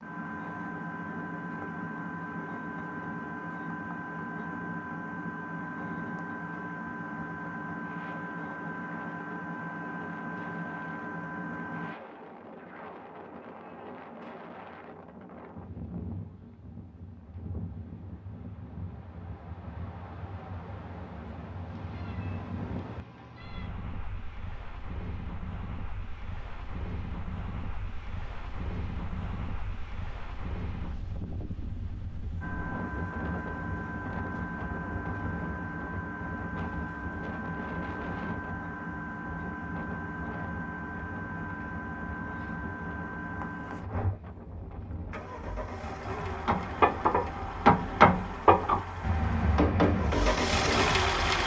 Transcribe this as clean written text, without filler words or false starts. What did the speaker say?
(no speech)